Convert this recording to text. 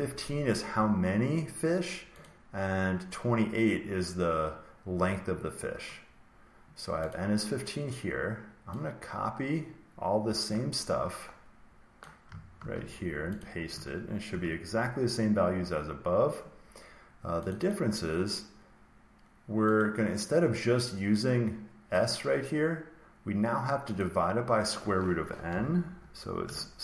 15 is how many fish, and 28 is the length of the fish. So I have n is 15 here. I'm going to copy all the same stuff right here and paste it. And it should be exactly the same values as above. The difference is we're going to, instead of just using s right here, we now have to divide it by square root of n. So it's